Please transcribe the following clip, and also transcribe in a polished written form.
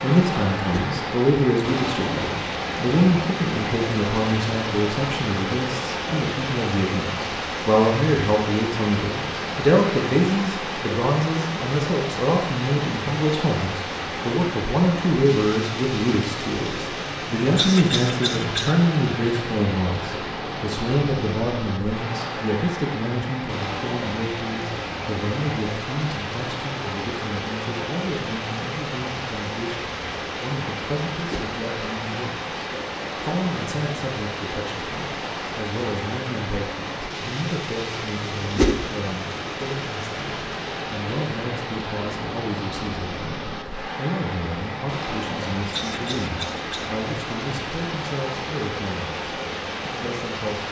When the time comes, Olivia will be distributed. The women typically taking the pony stand for the reception of the guests and the keeping of the event, while a hired help waits on the doors. The delicate vases, the bronzes, and the silks are often made in travelers' homes, the work of 1 or 2 laborers with rudest tools. The Japanese dances are charmingly graceful and modest. The swaying of the body and limbs, the artistic management of the flowing draperies, the variety of themes and costumes of the different dances, all make every dance presentation one of the pleasantest of Japanese enjoyments. Calm and sad subjects are touched upon, as well as merry and bright themes, and never fail to make the dancer feel at ease, fully concentrated, and one of merits the applause he always receives at the end. In one of the women, occupations in this feat begin, by which they disclose themselves early for a dance, dress themselves